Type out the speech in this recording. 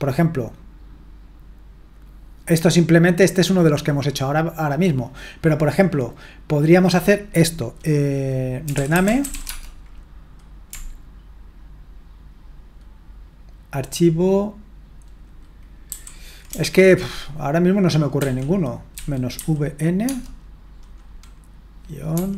Por ejemplo, esto simplemente, este es uno de los que hemos hecho ahora mismo. Pero, por ejemplo, podríamos hacer esto. Rename. Archivo. Es que ahora mismo no se me ocurre ninguno. -vn.